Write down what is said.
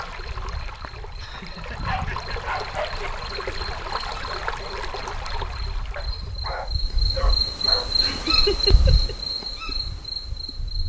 (no speech)